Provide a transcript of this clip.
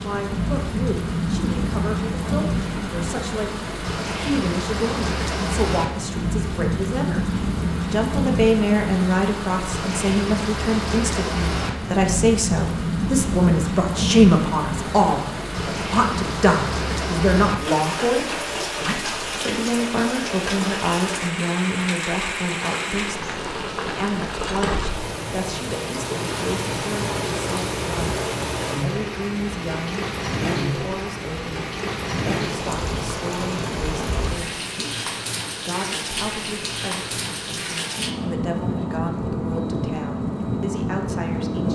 My book really should cover don't there's such like feelings of so walk the streets as brave as ever. Jump on the bay mare and ride across and say you must return instantly, that I say so. This woman has brought shame upon us all. Ought to die. Is there not law for it? What? Said the young farmer, opening her eyes and drawing in her breath for an outburst. I am not large. Thus she but instantly raised her hand to the soft ground. Every green was young, every pore was open, every spot was swollen and raised over. God was palpably present, and the devil had gone with the world to town. Busy outsiders each